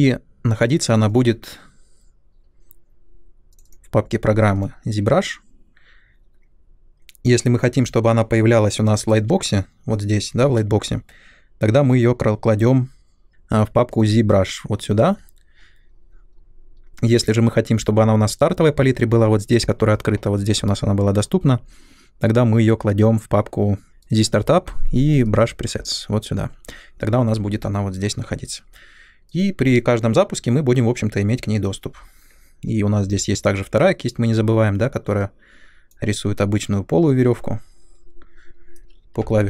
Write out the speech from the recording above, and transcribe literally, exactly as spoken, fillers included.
И находиться она будет в папке программы ZBrush. Если мы хотим, чтобы она появлялась у нас в Lightbox, вот здесь, да, в Lightbox, тогда мы ее кладем в папку ZBrush вот сюда. Если же мы хотим, чтобы она у нас в стартовой палитре была вот здесь, которая открыта, вот здесь у нас она была доступна, тогда мы ее кладем в папку ZStartup и Brush Presets вот сюда. Тогда у нас будет она вот здесь находиться. И при каждом запуске мы будем, в общем-то, иметь к ней доступ. И у нас здесь есть также вторая кисть, мы не забываем, да, которая рисует обычную полую веревку по клавишам.